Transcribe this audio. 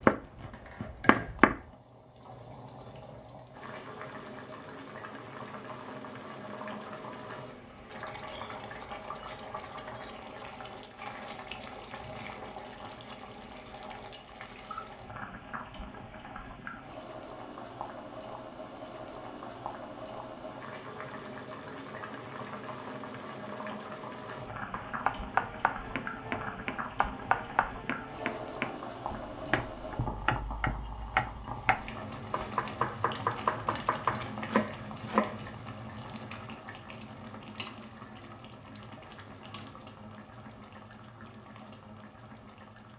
(no speech)